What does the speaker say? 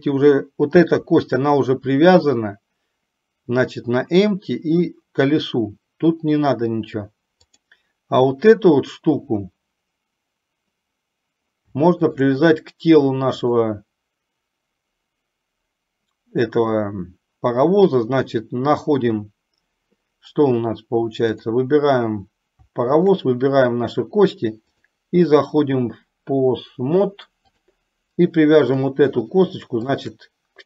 уже вот эта кость, она уже привязана, значит, на эмпти и к колесу. Тут не надо ничего. А вот эту вот штуку можно привязать к телу нашего этого паровоза. Значит, находим, что у нас получается. Выбираем паровоз, выбираем наши кости и заходим в POS мод и привяжем вот эту косточку, значит, к